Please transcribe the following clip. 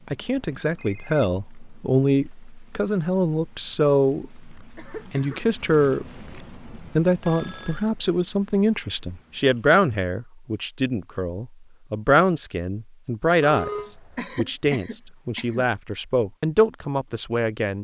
I can't exactly tell, only Cousin Helen looked so... and you kissed her, and I thought perhaps it was something interesting. She had brown hair, which didn't curl, a brown skin, and bright eyes, which danced when she laughed or spoke. And don't come up this way again.